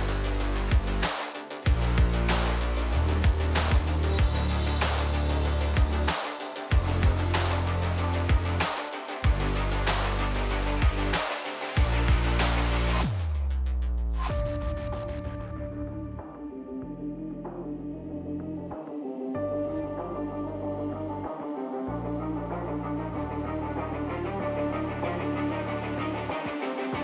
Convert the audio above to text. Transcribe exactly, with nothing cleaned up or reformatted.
(no speech)